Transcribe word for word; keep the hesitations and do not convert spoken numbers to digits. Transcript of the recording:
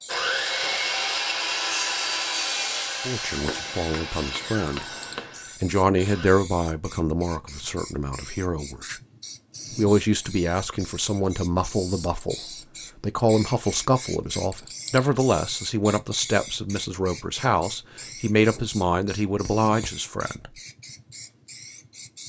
Fortune was fallen upon his friend, and Johnny had thereby become the mark of a certain amount of hero worship. We always used to be asking for someone to muffle the buffle. They call him Huffle Scuffle at his office. Nevertheless, as he went up the steps of Missus Roper's house, he made up his mind that he would oblige his friend.